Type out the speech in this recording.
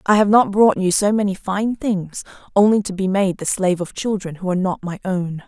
I have not brought you so many fine things, only to be made the slave of children who are not my own.